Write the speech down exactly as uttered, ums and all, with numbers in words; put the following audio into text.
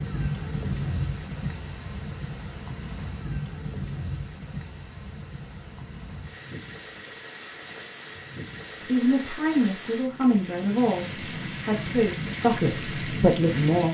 Even the tiniest little hummingbird of all had tasted bucket, but little more.